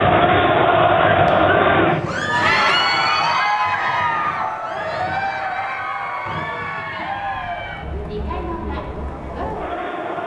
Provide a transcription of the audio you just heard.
(no speech)